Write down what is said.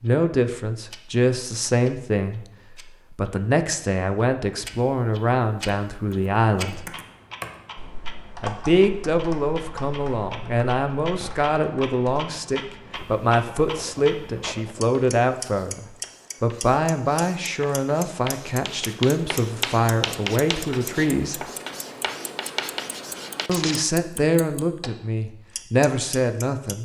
No difference, just the same thing. But the next day I went exploring around down through the island. A big double loaf come along, and I most got it with a long stick, but my foot slipped and she floated out further. But by and by, sure enough, I catched a glimpse of a fire away through the trees. He sat there and looked at me, never said nothing.